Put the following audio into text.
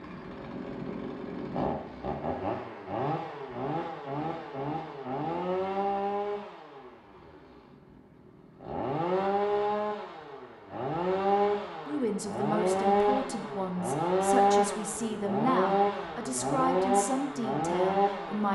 Ruins of the most important ones, such as we see them now, are described in some detail in my